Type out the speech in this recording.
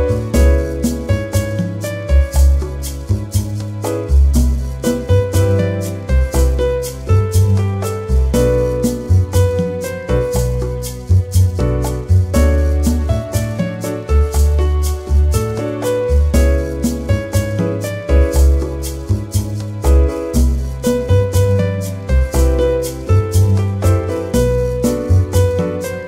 (no speech)